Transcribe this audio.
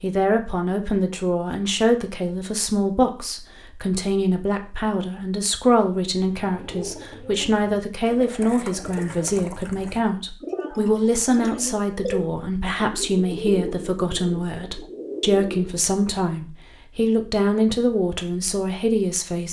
He thereupon opened the drawer and showed the Caliph a small box containing a black powder and a scroll written in characters which neither the Caliph nor his Grand Vizier could make out. "We will listen outside the door, and perhaps you may hear the forgotten word." Jerking for some time, he looked down into the water and saw a hideous face